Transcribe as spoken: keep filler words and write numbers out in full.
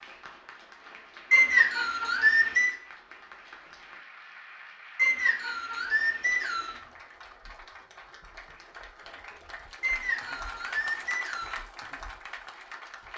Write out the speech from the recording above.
(no speech)